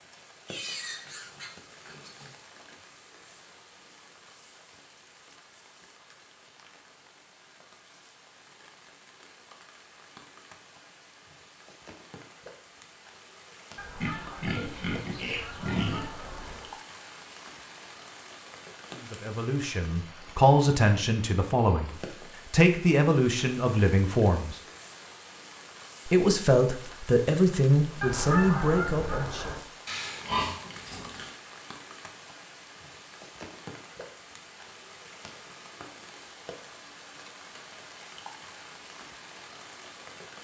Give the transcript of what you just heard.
Evolution calls attention to the following. Take the evolution of living forms. It was felt that everything would suddenly break up and shift.